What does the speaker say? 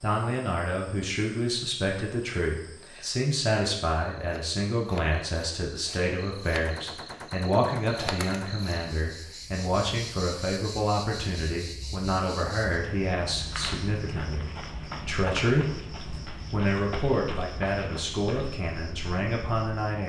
Don Leonardo, who shrewdly suspected the truth, seemed satisfied at a single glance as to the state of affairs, and walking up to the young commander and watching for a favorable opportunity, when not overheard, he asked significantly, "Treachery?" When a report like that of a score of cannons rang upon the night